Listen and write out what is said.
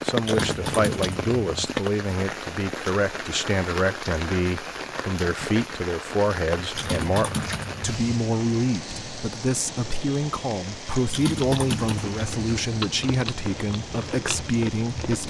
Some wish to fight like duelists, believing it to be correct to stand erect and be from their feet to their foreheads and march. To be more relieved, but this appearing calm proceeded only from the resolution which he had taken of expiating his